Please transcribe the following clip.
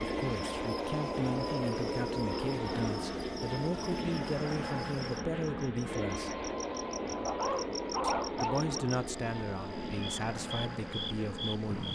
Of course, we can't do anything until Captain McKay returns, but the more quickly we get away from here, the better it will be for us. The boys do not stand around, being satisfied they could be of no more use.